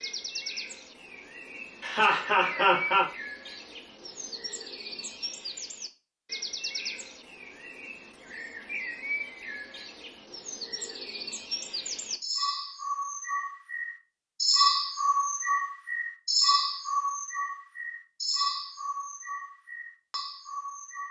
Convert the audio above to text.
Ha ha ha ha!